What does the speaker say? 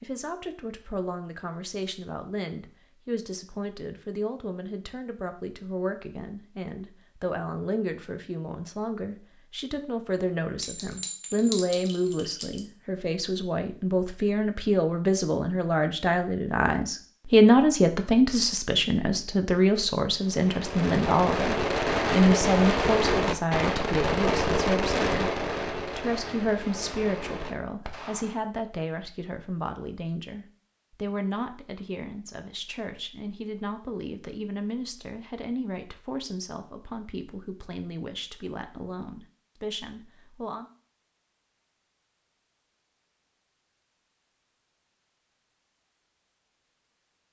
If his object were to prolong the conversation about Lind, he was disappointed, for the old woman had turned abruptly to her work again, and, though Alan lingered for a few moments longer, she took no further notice of him. Lind lay movelessly. Her face was white, and both fear and appeal were visible in her large dilated eyes. He had not as yet the faintest suspicion as to the real source of his interest in Lind Oliver, in his sudden forceful desire to be of use and service to her, to rescue her from spiritual peril, as he had that day rescued her from bodily danger. They were not adherents of his church, and he did not believe that even a minister had any right to force himself upon people who plainly wished to be let alone. Suspicion, well,